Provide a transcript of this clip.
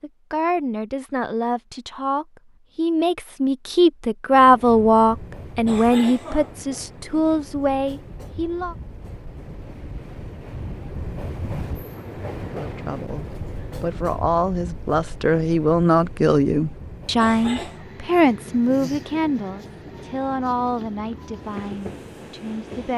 The gardener does not love to talk. He makes me keep the gravel walk, and when he puts his tools away, he locks. Trouble, but for all his bluster, he will not kill you. Shine, parents move the candles, till on all the night divine turns the bed.